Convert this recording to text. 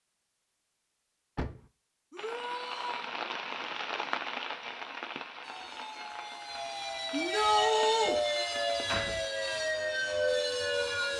No!